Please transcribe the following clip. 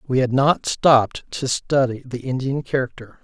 We had not stopped to study the Indian character.